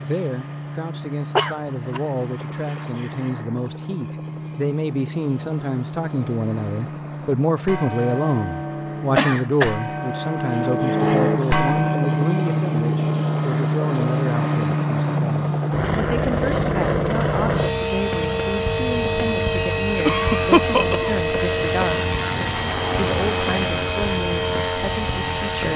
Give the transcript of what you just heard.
There, crouched against the side of the wall which attracts and retains the most heat, they may be seen sometimes talking to one another, but more frequently alone, watching the door, which sometimes opens to call forth one from the gloomy assemblage, or to throw in another outcast from society. What they conversed about was not obvious to Davy, who was too independent to get near, or too concerned to disregard. These old times of stone-made peasantry creature